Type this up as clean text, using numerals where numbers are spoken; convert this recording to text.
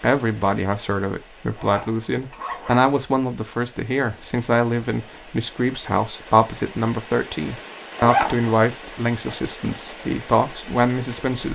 Everybody has heard of it, replied Lucian, and I was one of the first to hear, since I live in Miss Greaves' house, opposite number 13. Enough to invite Lang's assistance, he thought, when Mrs. Bensusan